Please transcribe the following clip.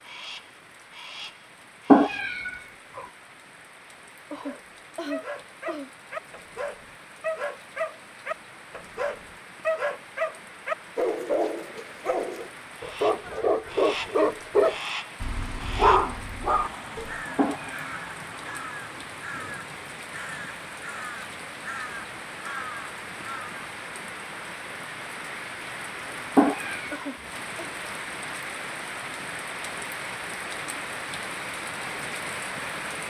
(no speech)